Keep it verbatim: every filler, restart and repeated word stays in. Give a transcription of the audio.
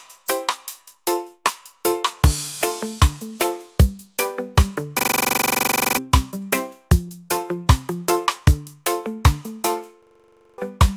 (no speech)